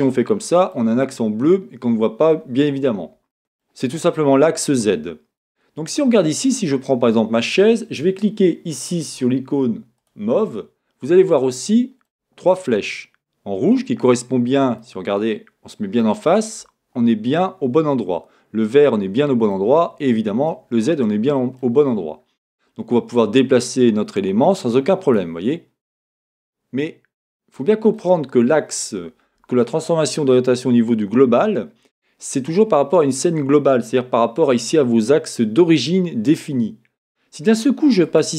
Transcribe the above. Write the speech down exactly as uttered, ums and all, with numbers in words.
Si on fait comme ça, on a un axe en bleu et qu'on ne voit pas bien évidemment. C'est tout simplement l'axe Z. Donc si on regarde ici, si je prends par exemple ma chaise, je vais cliquer ici sur l'icône mauve. Vous allez voir aussi trois flèches en rouge qui correspondent bien, si vous regardez, on se met bien en face, on est bien au bon endroit. Le vert, on est bien au bon endroit et évidemment le Z, on est bien au bon endroit. Donc on va pouvoir déplacer notre élément sans aucun problème, vous voyez. Mais il faut bien comprendre que l'axe, que la transformation d'orientation au niveau du global, c'est toujours par rapport à une scène globale, c'est-à-dire par rapport ici à vos axes d'origine définis. Si d'un seul coup je passe